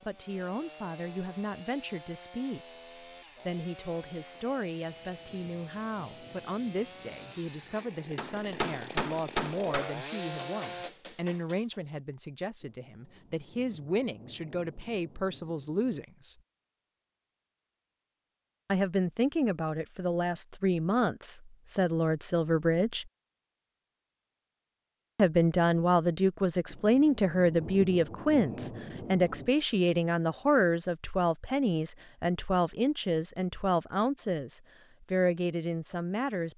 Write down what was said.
but to your own father you have not ventured to speak." Then he told his story as best he knew how. But on this day he had discovered that his son and heir had lost more than he had won, and an arrangement had been suggested to him that his winnings should go to pay Percival's losings. "I have been thinking about it for the last 3 months," said Lord Silverbridge. "It had been done while the Duke was explaining to her the beauty of quints, and expatiating on the horrors of 12 pennies and 12 inches and 12 ounces, variegated in some matters